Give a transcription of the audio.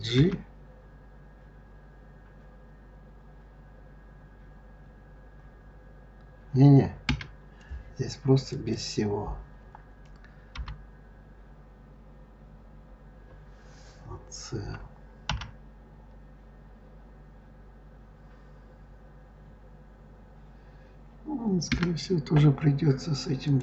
de не, здесь просто без всего. С. Скорее всего, тоже придется с этим